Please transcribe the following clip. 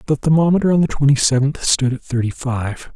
The thermometer on the 27th stood at 35.